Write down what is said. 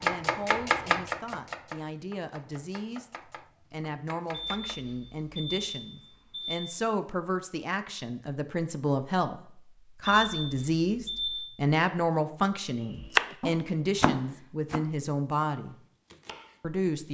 and holds in his thought the idea of disease and abnormal functioning and condition, and so perverts the action of the principle of health, causing disease and abnormal functioning and conditions within his own body. Produce the